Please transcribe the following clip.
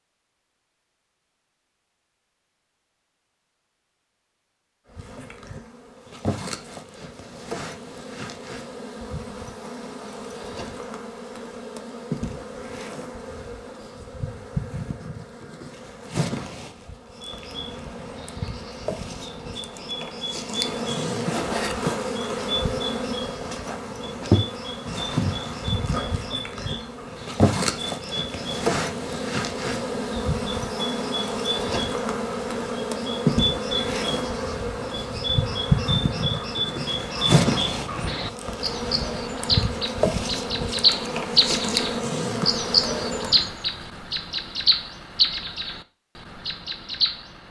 (no speech)